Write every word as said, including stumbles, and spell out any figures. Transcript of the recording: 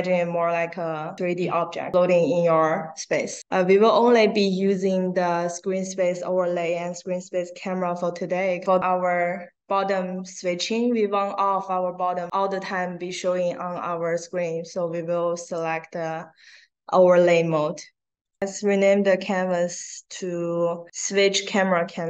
more like a three D object floating in your space. Uh, we will only be using the screen space overlay and screen space camera for today. For our bottom switching, we want all of our bottom all the time be showing on our screen. So we will select the overlay mode. Let's rename the canvas to switch camera canvas.